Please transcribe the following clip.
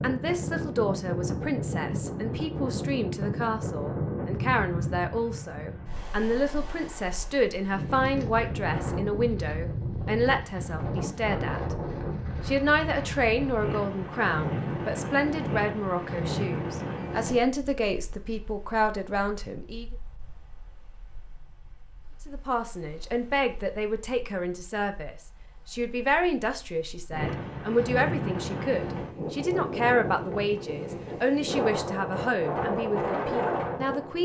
And this little daughter was a princess, and people streamed to the castle, and Karen was there also. And the little princess stood in her fine white dress in a window, and let herself be stared at. She had neither a train nor a golden crown, but splendid red Morocco shoes. As he entered the gates, the people crowded round him, eager to the parsonage, and begged that they would take her into service. She would be very industrious, she said, and would do everything she could. She did not care about the wages, only she wished to have a home and be with good people. Now the Queen